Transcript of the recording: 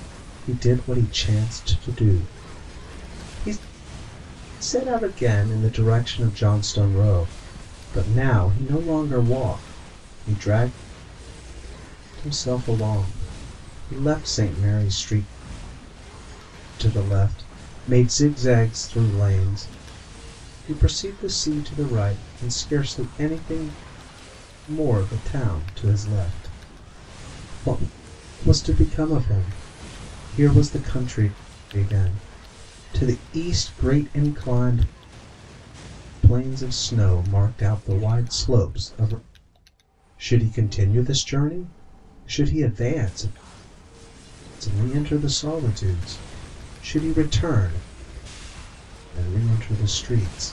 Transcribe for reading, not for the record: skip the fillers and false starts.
He did what he chanced to do. He set out again in the direction of Johnstone Row, but now he no longer walked. He dragged himself along. He left St. Mary's Street to the left, made zigzags through lanes. He perceived the sea to the right, and scarcely anything more of the town to his left. What was to become of him? Here was the country again. To the east, great inclined plains of snow marked out the wide slopes of. Should he continue this journey? Should he advance and re-enter the solitudes? Should he return and re-enter the streets?